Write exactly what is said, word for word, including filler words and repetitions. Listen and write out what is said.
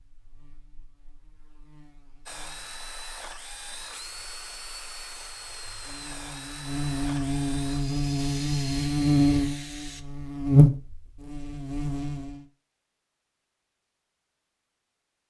(no speech)